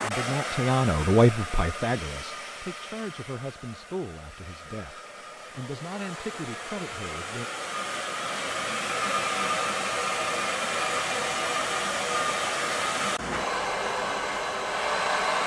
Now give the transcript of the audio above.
did not Theano, the wife of Pythagoras, take charge of her husband's school after his death? And does not antiquity credit her with